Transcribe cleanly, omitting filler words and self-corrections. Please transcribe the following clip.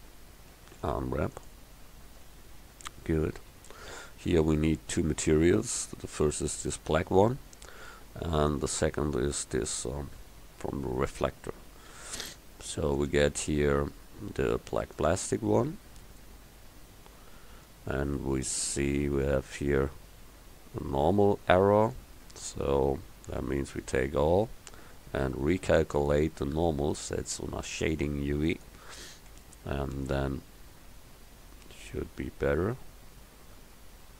arm wrap. Good. Here we need two materials. The first is this black one, and the second is this from the reflector. So we get here the black plastic one, and we see we have here a normal error, so that means we take all and recalculate the normals. That's on a shading UV, and then should be better.